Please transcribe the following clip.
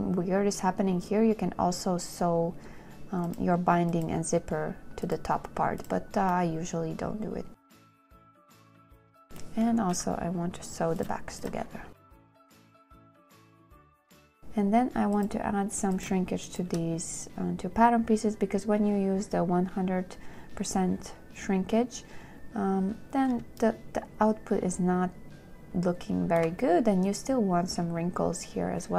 weird is happening here, you can also sew your binding and zipper to the top part, but I usually don't do it. And also I want to sew the backs together. And then I want to add some shrinkage to these two pattern pieces, because when you use the 100% shrinkage, then the output is not looking very good, and you still want some wrinkles here as well.